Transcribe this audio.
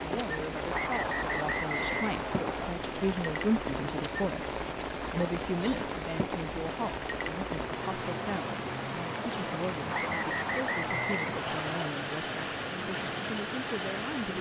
Yeah, there was like a trail that led from each flank, so it was to catch occasional glimpses into the forest. And every few minutes, the band came to a halt to listen for hostile sounds. Each of the subordinates had to closely consider what was going on in the rest of the expedition because it seemed for their line to